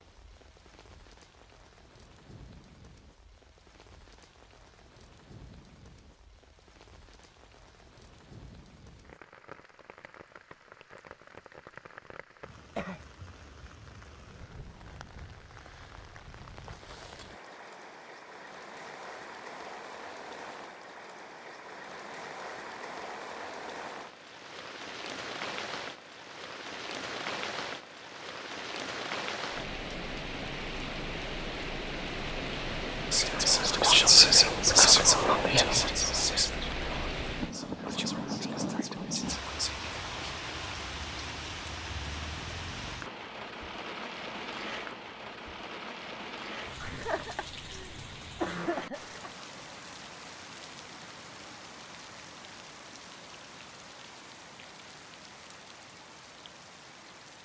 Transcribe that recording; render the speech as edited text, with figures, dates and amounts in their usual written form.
(no speech)